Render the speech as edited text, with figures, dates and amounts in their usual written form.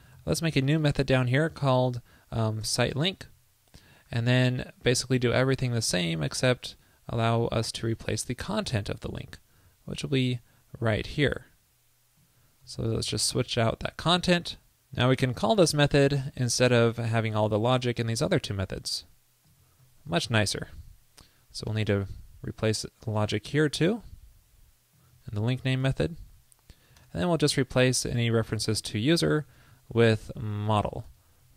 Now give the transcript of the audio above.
Let's make a new method down here called site link, and then basically do everything the same except allow us to replace the content of the link, which will be right here. So let's just switch out that content. Now we can call this method instead of having all the logic in these other two methods. Much nicer. So we'll need to replace the logic here too, in the link name method. And then we'll just replace any references to user with model.